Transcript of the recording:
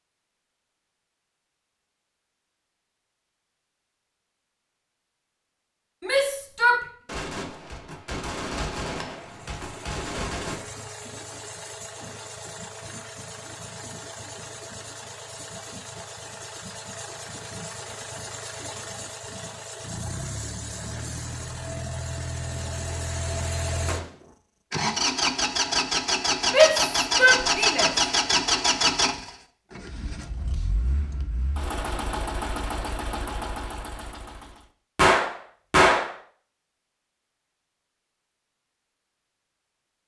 (no speech)